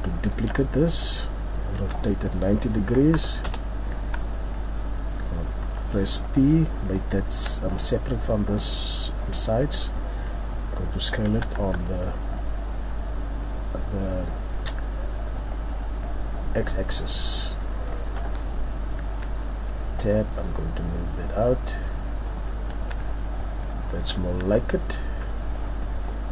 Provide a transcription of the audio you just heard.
to duplicate this, rotate it 90 degrees, press P, make that separate from this sides. Go to scale it on the x-axis. Tab, I'm going to move that out. That's more like it.